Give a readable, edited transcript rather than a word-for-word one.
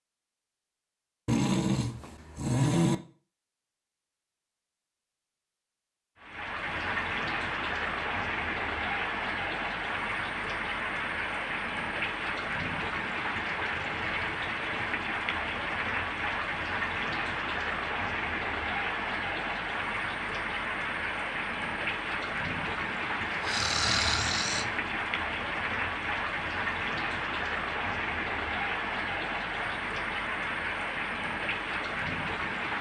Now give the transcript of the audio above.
(no speech)